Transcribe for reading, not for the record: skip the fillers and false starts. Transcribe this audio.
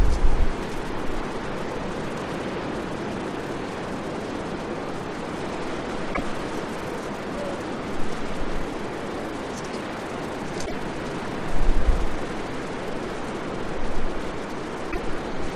(no speech)